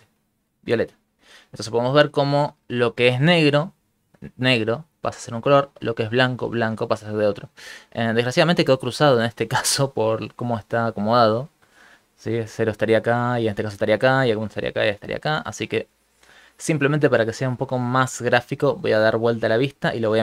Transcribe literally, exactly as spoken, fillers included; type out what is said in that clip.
violeta. Entonces podemos ver cómo lo que es negro, negro pasa a ser un color, lo que es blanco, blanco pasa a ser de otro. Eh, desgraciadamente quedó cruzado en este caso por cómo está acomodado. ¿Sí? cero estaría acá, y en este caso estaría acá, y uno estaría acá, y estaría acá. Así que simplemente para que sea un poco más gráfico voy a dar vuelta a la vista y lo voy a